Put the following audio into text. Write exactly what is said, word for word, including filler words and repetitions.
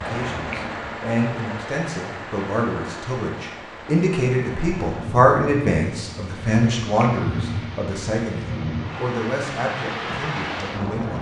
and an extensive though barbarous tillage indicated a people far in advance of the famished wanderers of the Saguenay or the less abject Indians of New England.